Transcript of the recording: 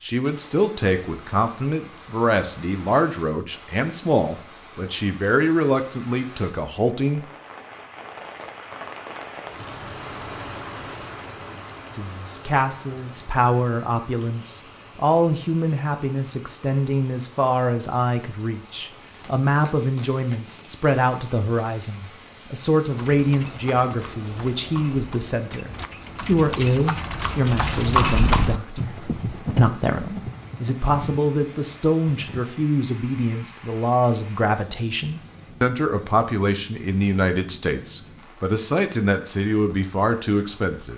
She would still take with confident veracity large roach and small, but she very reluctantly took a halting castles, power, opulence, all human happiness extending as far as eye could reach, a map of enjoyments spread out to the horizon, a sort of radiant geography of which he was the center. You are ill? Your masters will send for a doctor. Not their own. Is it possible that the stone should refuse obedience to the laws of gravitation? Center of population in the United States, but a site in that city would be far too expensive.